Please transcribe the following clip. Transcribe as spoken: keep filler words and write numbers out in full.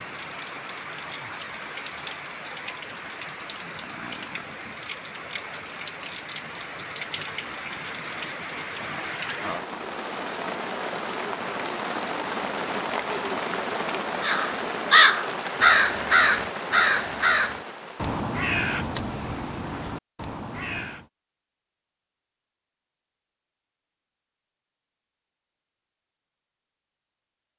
(no speech)